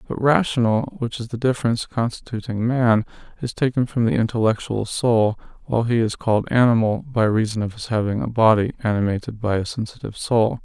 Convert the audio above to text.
But rational, which is the difference constituting man, is taken from the intellectual soul, while he is called animal by reason of his having a body animated by a sensitive soul.